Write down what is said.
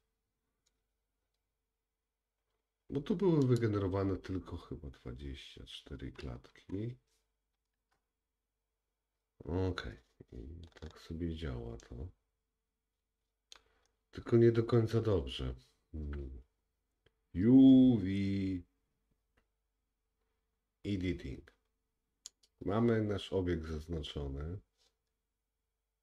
No tu były wygenerowane tylko chyba 24 klatki. Okej. I tak sobie działa to. Tylko nie do końca dobrze. UV Editing. Mamy nasz obiekt zaznaczony.